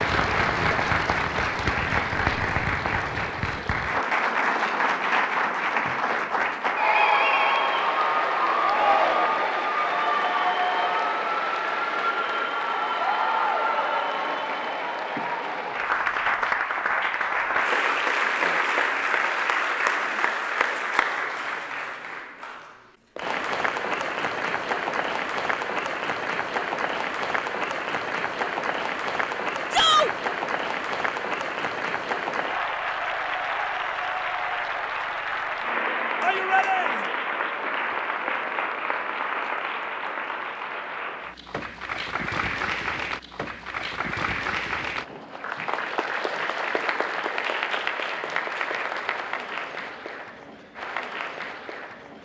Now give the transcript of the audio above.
Are you ready?